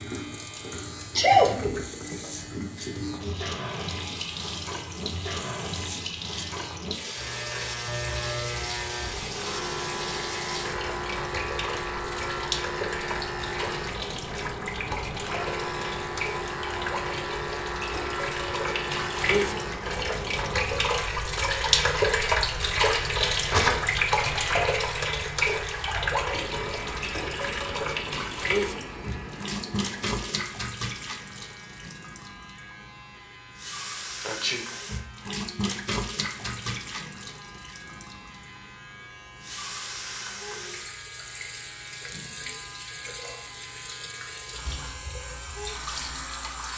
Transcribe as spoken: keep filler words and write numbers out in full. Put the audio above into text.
Got you.